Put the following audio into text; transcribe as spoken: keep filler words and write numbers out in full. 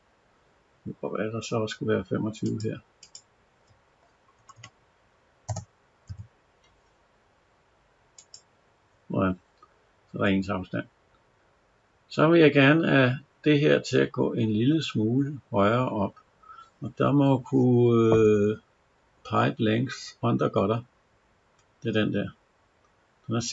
Og hvad der så skulle være femogtyve her. Og så er der ens afstand. Så vil jeg gerne have det her til at gå en lille smule højere op. Og der må kunne øh, pipe length under gutter. Det er den der. Den er